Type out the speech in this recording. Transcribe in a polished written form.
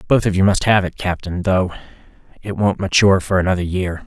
Both of you must have it, Captain, though it won't mature for another year.